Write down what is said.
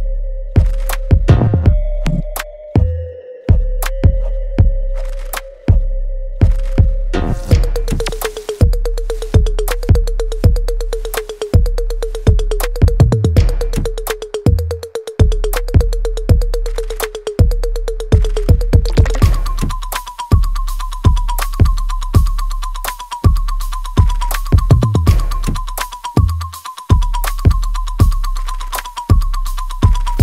(no speech)